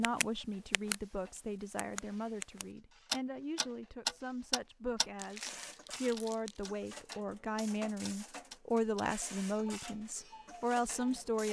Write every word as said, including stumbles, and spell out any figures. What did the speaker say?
not wish me to read the books they desired their mother to read, and I usually took some such book as Hereward the Wake, or Guy Mannering, or The Last of the Mohicans, or else some story